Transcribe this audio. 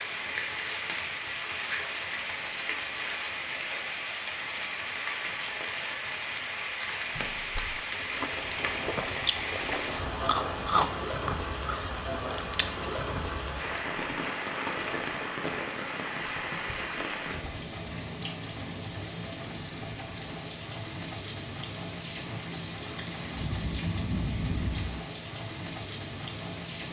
(no speech)